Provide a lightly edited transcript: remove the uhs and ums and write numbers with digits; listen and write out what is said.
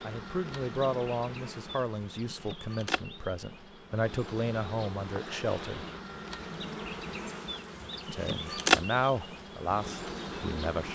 I had prudently brought along Mrs. Harling's useful commencement present, and I took Lena home under its shelter, saying, "And now, alas, we never